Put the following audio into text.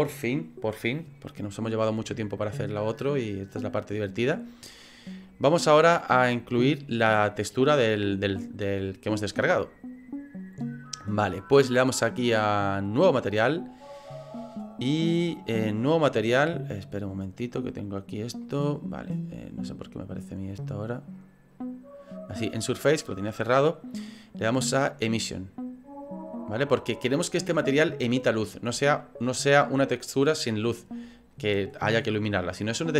Por fin, porque nos hemos llevado mucho tiempo para hacer lo otro y esta es la parte divertida. Vamos ahora a incluir la textura del que hemos descargado. Vale, pues le damos aquí a nuevo material. Y nuevo material, espera un momentito que tengo aquí esto. Vale, no sé por qué me aparece a mí esto ahora. Así, en Surface, que lo tenía cerrado, le damos a Emission. ¿Vale? Porque queremos que este material emita luz, no sea una textura sin luz, que haya que iluminarla, sino es una